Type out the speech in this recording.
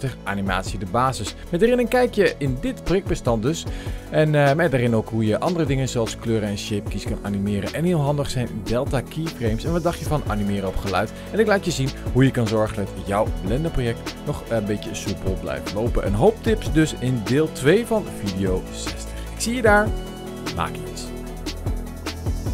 ter animatie de basis. Met erin een kijkje in dit projectbestand dus. En met daarin ook hoe je andere dingen zoals kleuren en shape keys kan animeren. En heel handig zijn delta keyframes. En wat dacht je van animeren op geluid? En ik laat je zien hoe je kan zorgen dat jouw Blender project nog een beetje soepel blijft lopen. Een hoop tips dus in deel 2 van video 60. Ik zie je daar. Maak iets.